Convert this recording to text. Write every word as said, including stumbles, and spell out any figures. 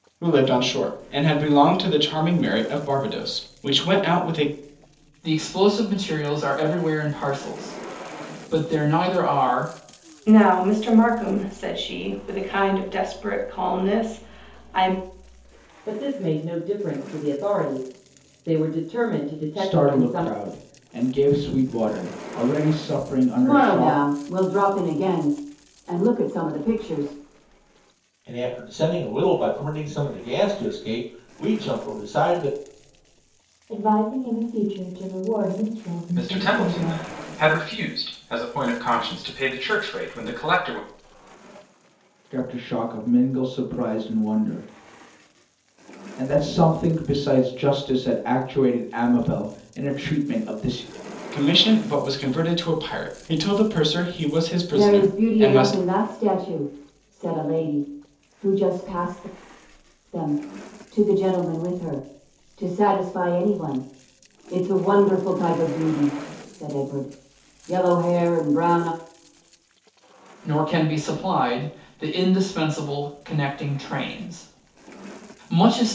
who lived on shore, and had belonged to the charming Merit of Barbados, which went out with a... The explosive materials are everywhere in parcels, but there neither are... Now, Mister Markham, said she, with a kind of desperate calmness, I'm... But this made no difference to the authorities. They were determined to detect... Startled the crowd, and gave Sweetwater, already suffering under shock... down, we'll drop in again, and look at some of the pictures. And after descending a little by permitting some of the gas to escape, we jumped over the side of it. Advising in the future to reward his Mister Templeton had refused, as a point of conscience, to pay the church rate when the collector... After shock of mingled surprise and wonder. And that something besides justice had actuated Amabel in her treatment of this commission, but was converted to a pirate. He told the purser he was his prisoner. There is beauty and must... in that statue, said a lady, who just passed them to the gentleman with her, to satisfy anyone. It's a wonderful type of beauty, said Edward. Yellow hair and brown eyes. Nor can be supplied the indispensable connecting trains. Much is